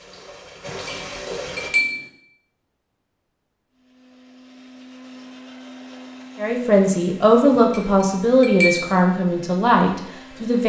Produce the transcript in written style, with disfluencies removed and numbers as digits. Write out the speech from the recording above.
Harry Frenzy overlooked the possibility of his crime coming to light through the